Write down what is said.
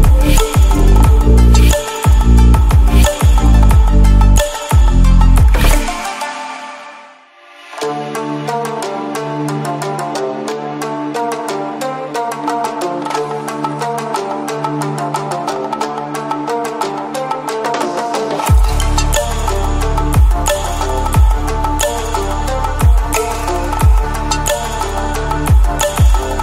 (no speech)